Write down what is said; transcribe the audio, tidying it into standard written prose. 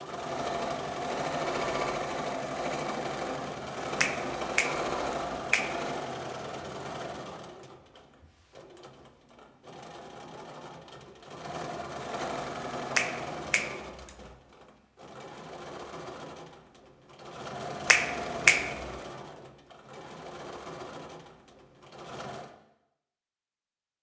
(no speech)